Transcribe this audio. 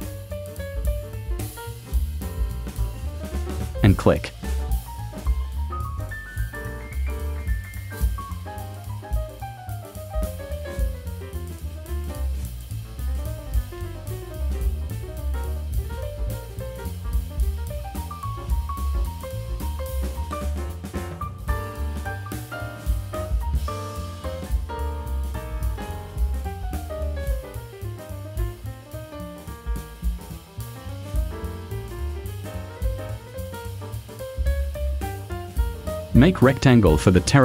And click. Make rectangle for the terrace.